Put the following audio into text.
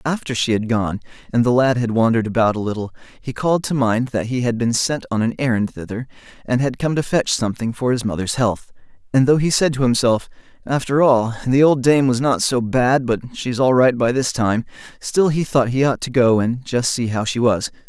After she had gone, and the lad had wandered about a little, he called to mind that he had been sent on an errand thither, and had come to fetch something for his mother's health. And though he said to himself, "After all, the old dame was not so bad, but she's all right by this time," still he thought he ought to go and just see how she was.